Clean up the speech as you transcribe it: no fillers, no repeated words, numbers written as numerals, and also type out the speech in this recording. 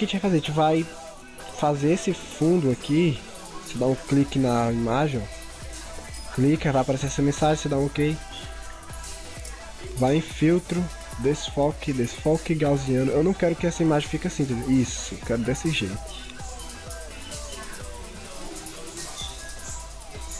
que a gente vai fazer? A gente vai fazer esse fundo aqui. Você dá um clique na imagem, ó. Clica, vai aparecer essa mensagem, você dá um OK. Vai em filtro, desfoque, desfoque gaussiano. Eu não quero que essa imagem fique assim, entendeu? Isso, eu quero desse jeito.